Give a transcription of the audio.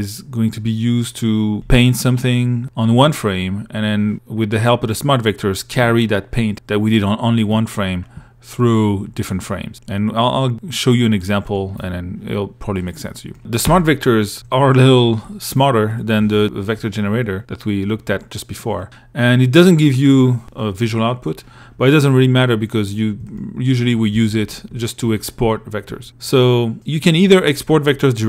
is going to be used to paint something on one frame, and then with the help of the Smart Vectors, carry that paint that we did on only one frame through different frames. And I'll show you an example, and then it'll probably make sense to you. The Smart Vectors are a little smarter than the vector generator that we looked at just before. And it doesn't give you a visual output, but it doesn't really matter because usually we use it just to export vectors. So you can either export vectors